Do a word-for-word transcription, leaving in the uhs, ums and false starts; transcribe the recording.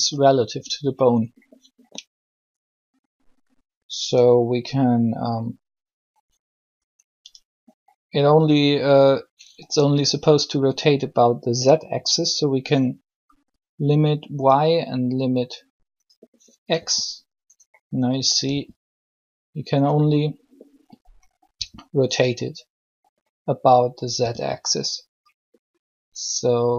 relative to the bone. So we can um, it only uh, it's only supposed to rotate about the z-axis, so we can limit y and limit x. Now you see you can only rotate it about the z-axis. So